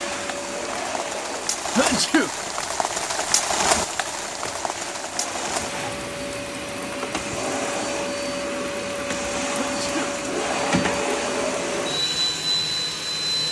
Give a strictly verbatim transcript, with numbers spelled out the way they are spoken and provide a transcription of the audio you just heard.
(no speech)